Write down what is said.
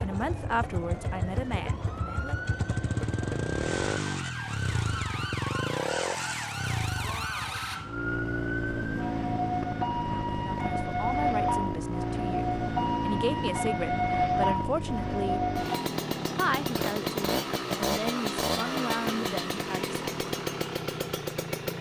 And a month afterwards, I met a man. All my rights in business to you. And he gave me a cigarette, but unfortunately, hi, he shouted to me, and then he spun around and then